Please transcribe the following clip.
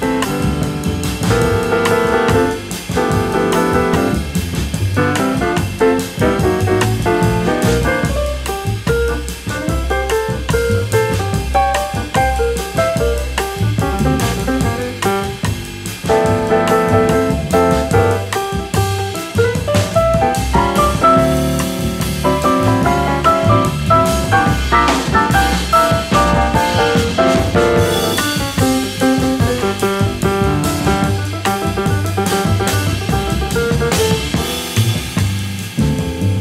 (no speech)